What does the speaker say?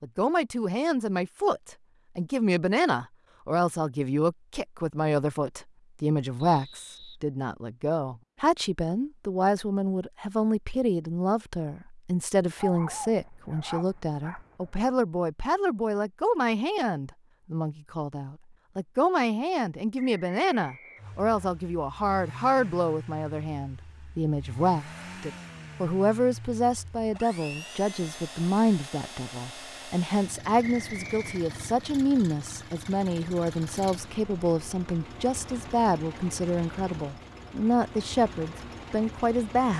Let go my 2 hands and my foot, and give me a banana, or else I'll give you a kick with my other foot." The image of wax did not let go. Had she been, the wise woman would have only pitied and loved her, instead of feeling sick when she looked at her. "Oh, peddler boy, let go my hand," the monkey called out. "Let go my hand and give me a banana, or else I'll give you a hard, hard blow with my other hand." The image of wax did. For whoever is possessed by a devil judges with the mind of that devil, and hence Agnes was guilty of such a meanness as many who are themselves capable of something just as bad will consider incredible. Not the shepherd's been quite as bad.